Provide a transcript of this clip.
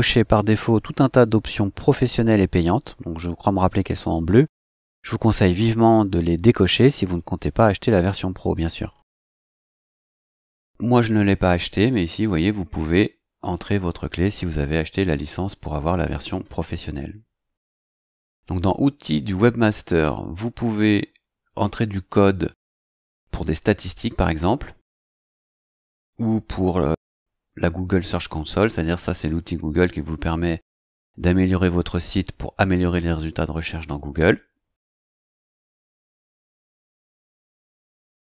cocher par défaut tout un tas d'options professionnelles et payantes, donc je crois me rappeler qu'elles sont en bleu. Je vous conseille vivement de les décocher si vous ne comptez pas acheter la version Pro, bien sûr. Moi je ne l'ai pas acheté, mais ici vous voyez, vous pouvez entrer votre clé si vous avez acheté la licence pour avoir la version professionnelle. Donc dans Outils du Webmaster, vous pouvez entrer du code pour des statistiques par exemple, ou pour la Google Search Console, c'est-à-dire ça c'est l'outil Google qui vous permet d'améliorer votre site pour améliorer les résultats de recherche dans Google.